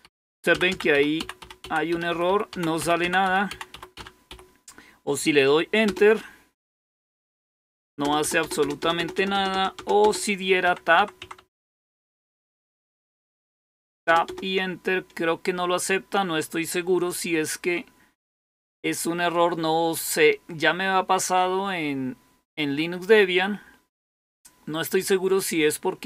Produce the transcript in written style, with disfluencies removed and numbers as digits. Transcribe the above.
Observen que ahí hay un error, no sale nada. O si le doy enter, no hace absolutamente nada. O si diera tab y enter, creo que no lo acepta. No estoy seguro si es que es un error, no sé. Ya me ha pasado en Linux Debian. No estoy seguro si es porque